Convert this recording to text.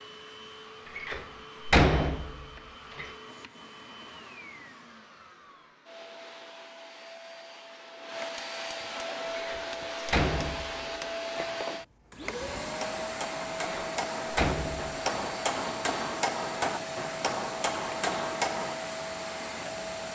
(no speech)